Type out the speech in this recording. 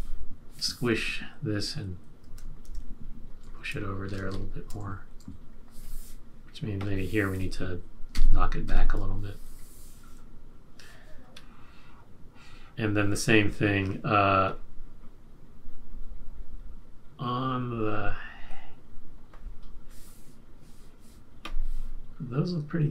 squish this and push it over there a little bit more. Which means maybe here we need to knock it back a little bit. And then the same thing on the... Those look pretty